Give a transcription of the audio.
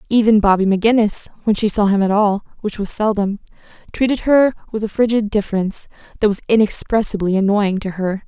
Even Bobby McGinnis, when she saw him at all, which was seldom, treated her with a frigid difference that was inexpressibly annoying to her.